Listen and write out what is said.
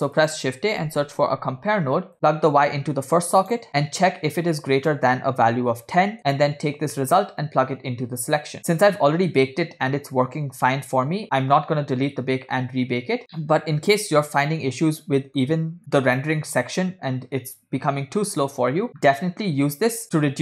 So press Shift A and search for a compare node, plug the Y into the first socket and check if it is greater than a value of 10, and then take this result and plug it into the selection. Since I've already baked it and it's working fine for me, I'm not going to delete the bake and rebake it. But in case you're finding issues with even the rendering section and it's becoming too slow for you, definitely use this to reduce